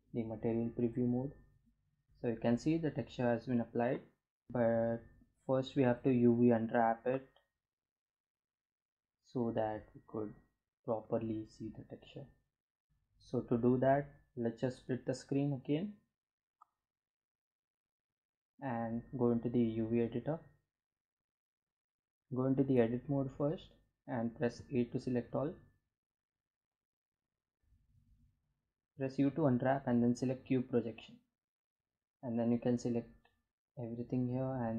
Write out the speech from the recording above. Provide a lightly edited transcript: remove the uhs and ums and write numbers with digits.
the material preview mode. So you can see the texture has been applied, but first we have to UV unwrap it so that we could properly see the texture. So to do that, let's just split the screen again and go into the UV editor. Go into the edit mode first and press A to select all. Press U to unwrap and then select cube projection, and then you can select everything here and